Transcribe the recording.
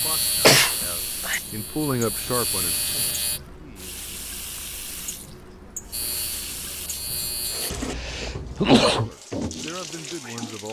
in pulling up sharp on his point. There have been good ones of all.